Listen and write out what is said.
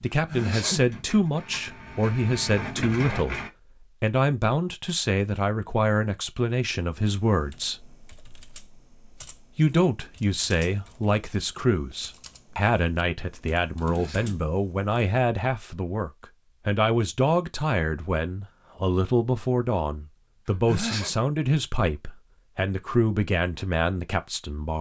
The captain has said too much, or he has said too little, and I am bound to say that I require an explanation of his words. You don't, you say, like this cruise. Had a night at the Admiral Benbow when I had half the work, and I was dog-tired when, a little before dawn, the boatswain sounded his pipe, and the crew began to man the capstan bar.